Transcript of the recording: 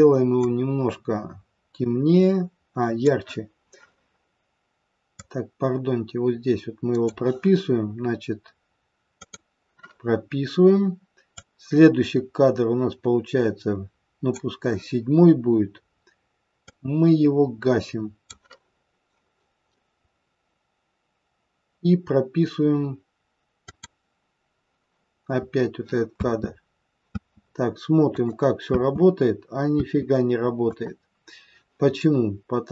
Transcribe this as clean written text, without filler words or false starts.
Сделаем его немножко темнее, ярче. Так, пардоньте, вот здесь вот мы его прописываем. Значит, прописываем. Следующий кадр у нас получается, ну пускай 7 будет. Мы его гасим. И прописываем опять вот этот кадр. Так, смотрим, как все работает, а нифига не работает. Почему?